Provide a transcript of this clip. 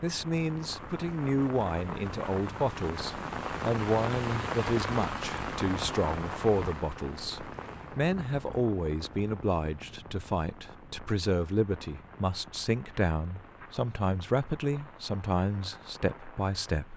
This means putting new wine into old bottles, and wine that is much too strong for the bottles. Men have always been obliged to fight to preserve liberty, must sink down, sometimes rapidly, sometimes step by step.